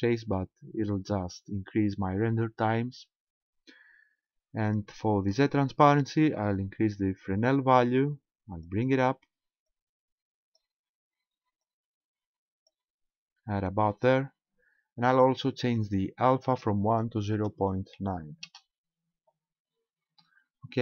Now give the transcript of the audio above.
space, but it'll just increase my render times. And for the Z transparency, I'll increase the Fresnel value. I'll bring it up at about there, and I'll also change the alpha from 1 to 0.9.